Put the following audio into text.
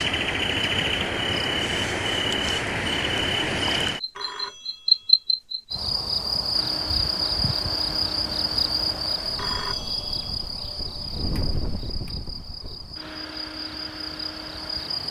(no speech)